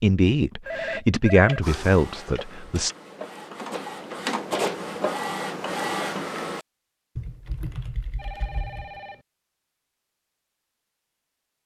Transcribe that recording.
Indeed, it began to be felt that the